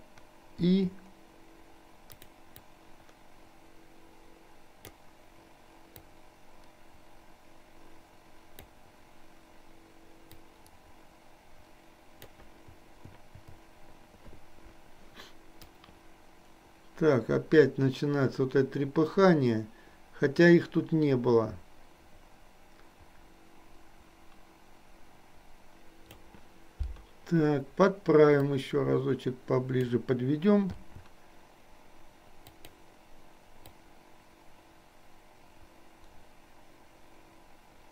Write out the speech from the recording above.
I Так, опять начинается вот это трепыхание, хотя их тут не было. Так, подправим еще разочек поближе, подведем.